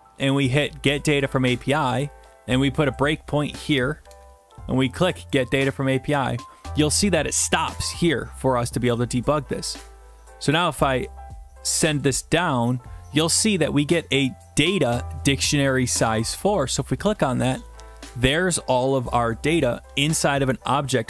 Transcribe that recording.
and we hit get data from API and we put a breakpoint here and we click get data from API, you'll see that it stops here for us to be able to debug this. So now if I send this down, you'll see that we get a data dictionary size 4. So if we click on that, there's all of our data inside of an object